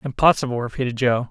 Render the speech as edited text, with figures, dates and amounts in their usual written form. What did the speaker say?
and pots of ore, repeated Joe.